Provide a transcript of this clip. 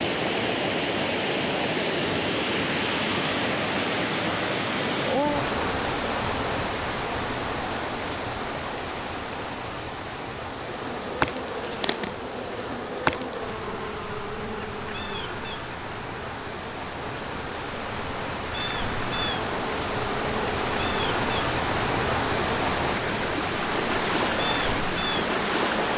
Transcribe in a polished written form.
(no speech)